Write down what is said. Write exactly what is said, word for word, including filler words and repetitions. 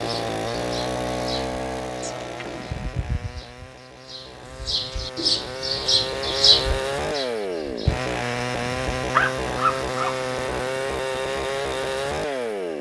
(no speech)